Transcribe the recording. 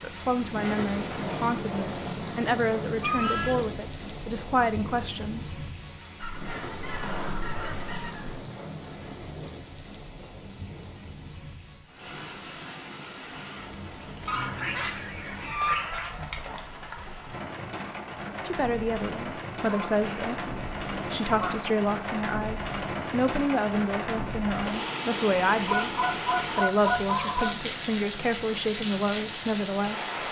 that clung to my memory and haunted me, and ever as it returned it bore with it the disquieting questions. Better the other way. Mother says so. She tossed a stray lock from her eyes, and opening the oven door thrust in her arm. That's the way I'd do. But I loved to watch her fingers carefully shaping the large, nevertheless.